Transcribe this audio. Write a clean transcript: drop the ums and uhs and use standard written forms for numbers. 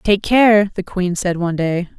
"Take care," the queen said one day.